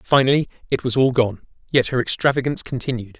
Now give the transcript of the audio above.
Finally, it was all gone, yet her extravagance continued.